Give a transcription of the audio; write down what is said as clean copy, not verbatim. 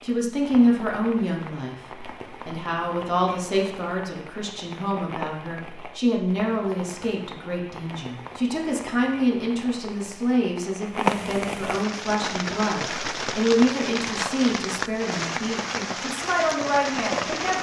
She was thinking of her own young life, and how, with all the safeguards of a Christian home about her, she had narrowly escaped a great danger. She took as kindly an interest in the slaves as if they had been of her own flesh and blood, and would even intercede to spare them the beating. Smite on the right hand, but never